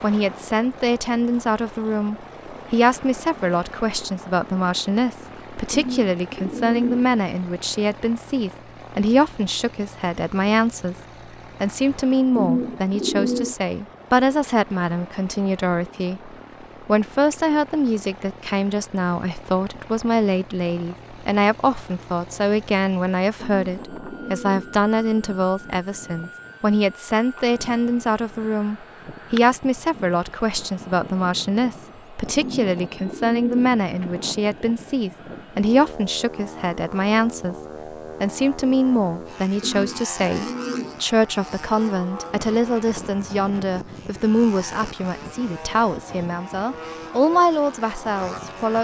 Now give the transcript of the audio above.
When he had sent the attendants out of the room, he asked me several odd questions about the Marchioness, particularly concerning the manner in which she had been seized, and he often shook his head at my answers, and seemed to mean more than he chose to say. "But as I said, madam," continued Dorothy, "when first I heard the music that came just now, I thought it was my late lady's, and I have often thought so again when I have heard it, as I have done at intervals ever since." When he had sent the attendants out of the room, he asked me several odd questions about the Marchioness, particularly concerning the manner in which she had been seized, and he often shook his head at my answers, and seemed to mean more than he chose to say. "Church of the convent, at a little distance yonder. If the moon was up, you might see the towers here, ma'amselle." All my lord's vassals followed